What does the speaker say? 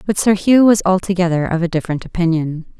But Sir Hugh was altogether of a different opinion.